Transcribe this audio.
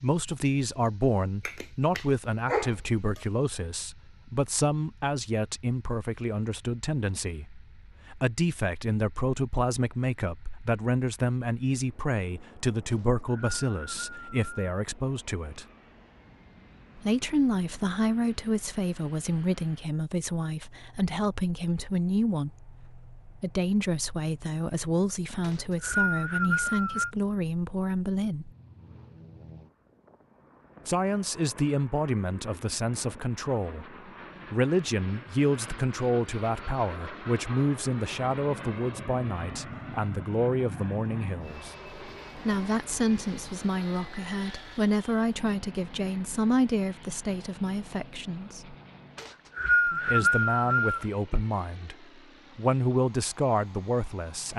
Most of these are born not with an active tuberculosis, but some as yet imperfectly understood tendency, a defect in their protoplasmic makeup that renders them an easy prey to the tubercle bacillus if they are exposed to it. Later in life, the high road to his favour was in ridding him of his wife and helping him to a new one. A dangerous way, though, as Wolsey found to his sorrow when he sank his glory in poor Anne Boleyn. Science is the embodiment of the sense of control. Religion yields the control to that power which moves in the shadow of the woods by night and the glory of the morning hills. Now that sentence was my rock ahead whenever I tried to give Jane some idea of the state of my affections. Is the man with the open mind, one who will discard the worthless